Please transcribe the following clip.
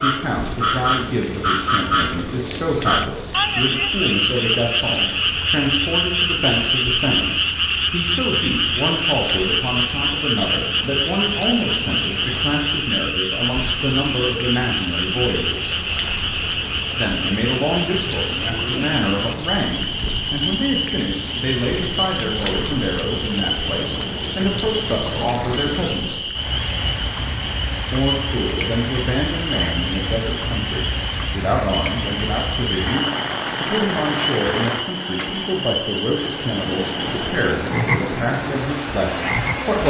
account that God gives of his campaign is so fabulous, with Michel de Gasson transported to the banks of the Thames. He so heaped one falsehood upon the top of another that one is almost tempted to class his narrative amongst the number of imaginary voyages. Then they made a long discourse after the manner of a harangue, and when they had finished, they laid aside their bows and arrows in that place, and approached us to offer their presents. More cruel than to abandon man in a desert country, without arms and without provisions, to put him on shore in a country peopled by ferocious cannibals, prepared, for the crafty of his flesh, what